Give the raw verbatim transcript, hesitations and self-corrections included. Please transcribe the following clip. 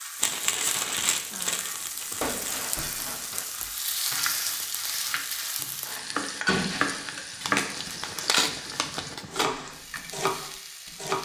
(no speech)